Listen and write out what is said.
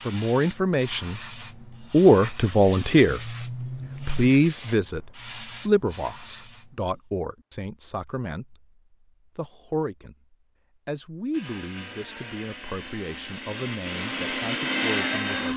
For more information or to volunteer, please visit LibriVox.org. St. Sacrament, the Hurricane, as we believe this to be an appropriation of a name that has its origin with our